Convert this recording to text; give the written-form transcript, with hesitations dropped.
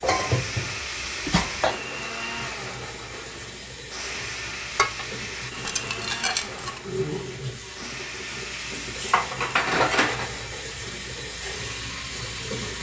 (no speech)